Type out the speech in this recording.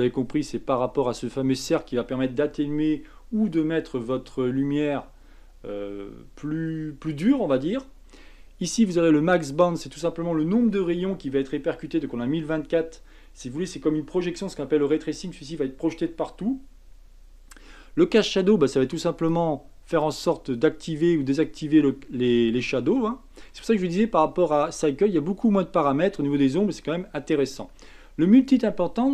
Vous avez compris, c'est par rapport à ce fameux cercle qui va permettre d'atténuer ou de mettre votre lumière plus dure, on va dire. Ici, vous avez le max band, c'est tout simplement le nombre de rayons qui va être répercuté. Donc on a 1024. Si vous voulez, c'est comme une projection, ce qu'on appelle le ray tracing. Celui-ci va être projeté de partout. Le cache shadow, ça va tout simplement faire en sorte d'activer ou désactiver les shadows. C'est pour ça que je vous disais, par rapport à Cycle, il y a beaucoup moins de paramètres au niveau des ombres, mais c'est quand même intéressant. Le multi est important.